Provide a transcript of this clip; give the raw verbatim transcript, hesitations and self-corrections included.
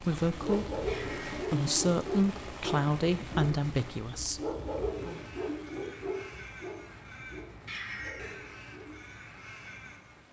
Equivocal, uncertain, cloudy and ambiguous.